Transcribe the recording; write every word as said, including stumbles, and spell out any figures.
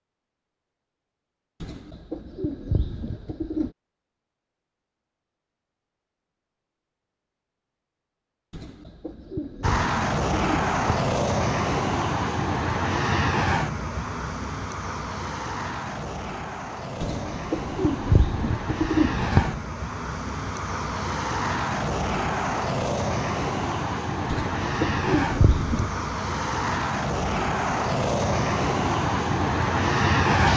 (no speech)